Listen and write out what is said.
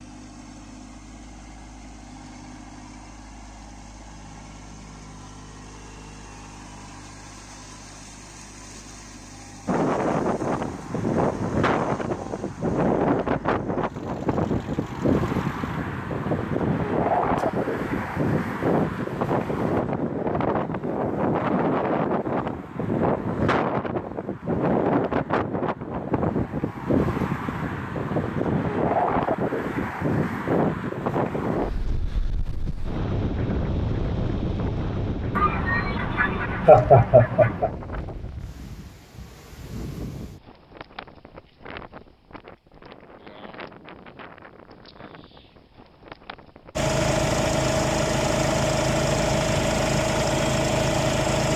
(no speech)